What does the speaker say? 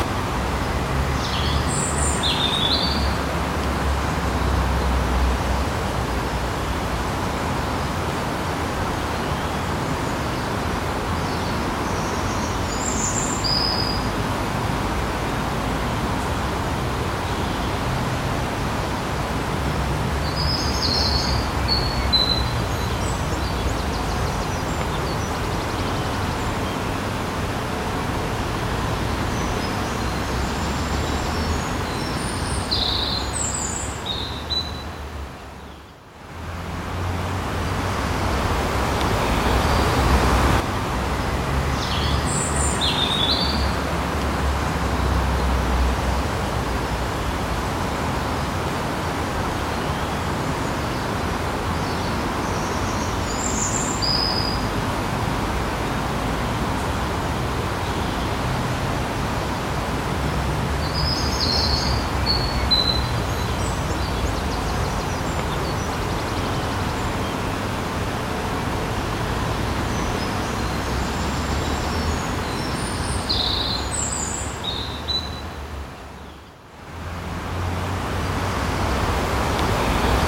(no speech)